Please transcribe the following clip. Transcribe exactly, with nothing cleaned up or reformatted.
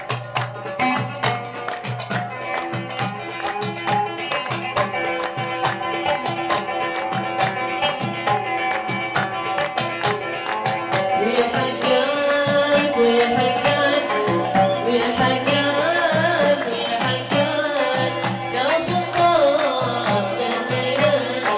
(no speech)